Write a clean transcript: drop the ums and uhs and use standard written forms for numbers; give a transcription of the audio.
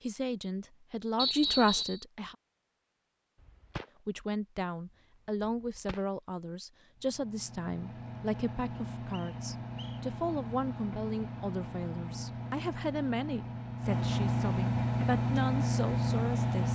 His agent had largely trusted a which went down, along with several others, just at this time, like a pack of cards, the fall of one compelling other failures. "I have had a many," said she, sobbing, "but none so sore as this.